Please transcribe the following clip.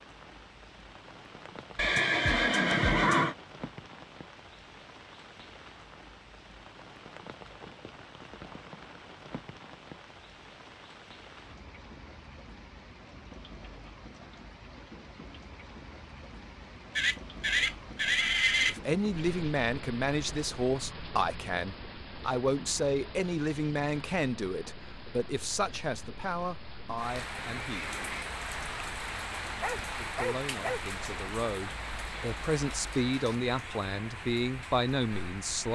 Any living man can manage this horse, I can. I won't say any living man can do it, but if such has the power, I am he. They've blown off into the road, their present speed on the upland being by no means slow.